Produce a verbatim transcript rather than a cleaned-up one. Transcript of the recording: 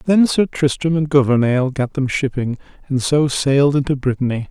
Then Sir Tristram and Gouvernail gat them shipping, and so sailed into Brittany.